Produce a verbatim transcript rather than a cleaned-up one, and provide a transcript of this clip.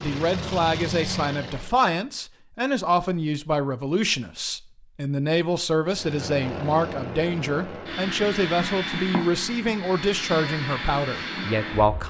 The red flag is a sign of defiance and is often used by revolutionists. In the naval service, it is a mark of danger and shows a vessel to be receiving or discharging her powder. Yet while